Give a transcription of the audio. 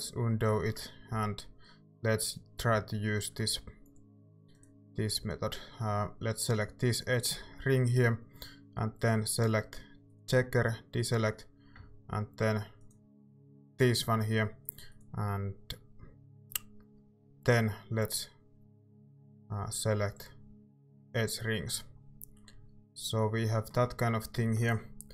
Let's undo it and let's try to use this method. Let's select this edge ring here and then select checker, deselect, and then this one here, and then let's select edge rings. So we have that kind of thing here.